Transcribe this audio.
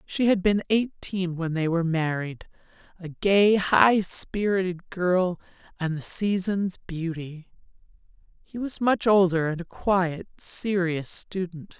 She had been 18 when they were married, a gay, high-spirited girl and the season's beauty. He was much older and a quiet, serious student.